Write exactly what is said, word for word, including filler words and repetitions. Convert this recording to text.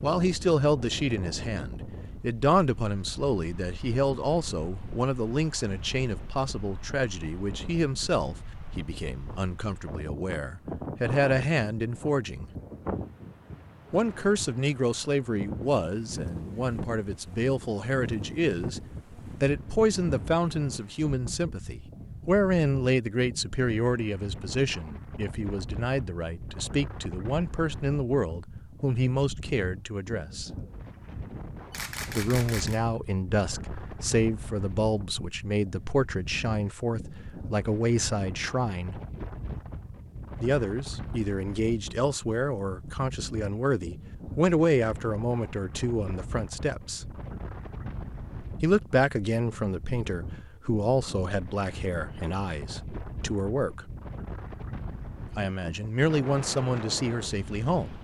While he still held the sheet in his hand, it dawned upon him slowly that he held also one of the links in a chain of possible tragedy which he himself, he became uncomfortably aware, had had a hand in forging. One curse of Negro slavery was, and one part of its baleful heritage is, that it poisoned the fountains of human sympathy, wherein lay the great superiority of his position if he was denied the right to speak to the one person in the world whom he most cared to address. The room was now in dusk, save for the bulbs which made the portrait shine forth like a wayside shrine. The others, either engaged elsewhere or consciously unworthy, went away after a moment or two on the front steps. He looked back again from the painter, who also had black hair and eyes, to her work. I imagine merely wants someone to see her safely home.